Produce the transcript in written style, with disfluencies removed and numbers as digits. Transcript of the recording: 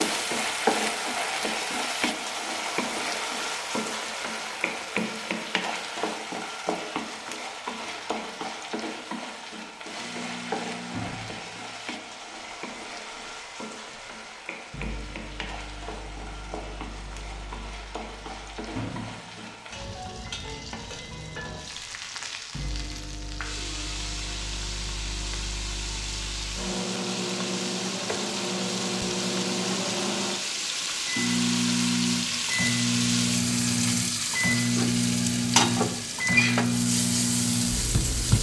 (no speech)